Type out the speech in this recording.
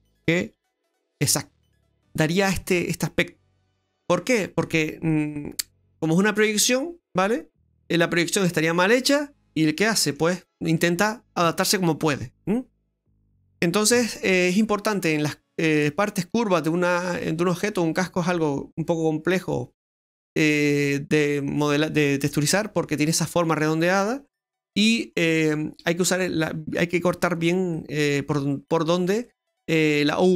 que daría este aspecto. ¿Por qué? Porque como es una proyección, ¿vale? La proyección estaría mal hecha y el que hace, pues, intenta adaptarse como puede. Entonces es importante en las partes curvas de un objeto. Un casco es algo un poco complejo de texturizar porque tiene esa forma redondeada y hay que cortar bien por donde la